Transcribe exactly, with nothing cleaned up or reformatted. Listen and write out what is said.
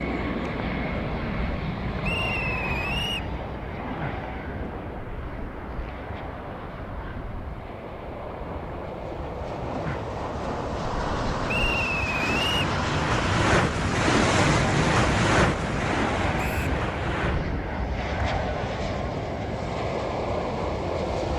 (no speech)